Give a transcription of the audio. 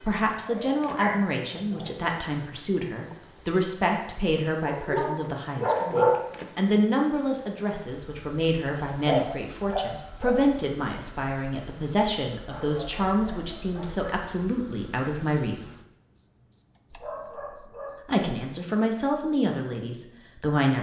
Perhaps the general admiration which at that time pursued her, the respect paid her by persons of the highest rank, and the numberless addresses which were made her by men of great fortune, prevented my aspiring at the possession of those charms which seemed so absolutely out of my reach. I can answer for myself and the other ladies, though I never